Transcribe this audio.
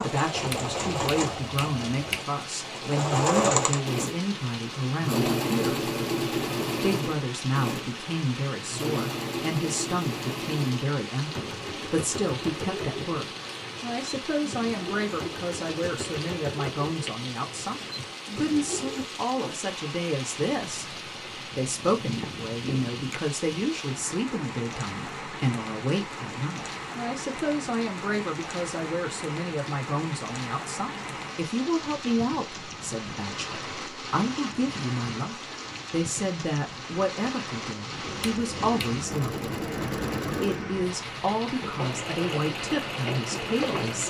The bachelor was too brave to groan and make a fuss when he learned that there was anybody around here. Big Brother's mouth became very sore, and his stomach became very empty, but still he kept at work. I suppose I am braver because I wear so many of my bones on the outside. Couldn't sleep all of such a day as this. They spoke in that way, you know, because they usually sleep in the daytime and are awake at night. I suppose I am braver because I wear so many of my bones on the outside. If you will help me out, said the bachelor, I will give you my luck. They said that whatever he did, he was always lucky. It is all because of a white tip on his tail, they said.